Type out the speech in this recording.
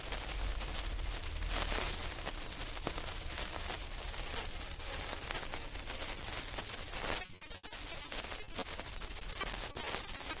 (no speech)